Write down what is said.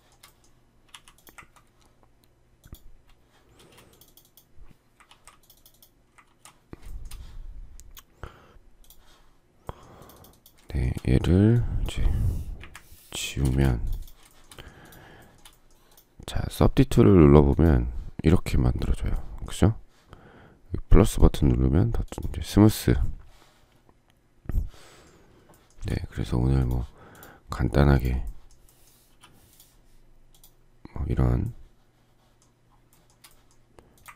네, 얘를 이제 지우면, 자, 서브디투를 눌러보면 이렇게 만들어져요. 그죠? 플러스 버튼 누르면 더 이제 스무스. 네, 그래서 오늘 뭐 간단하게 뭐 이런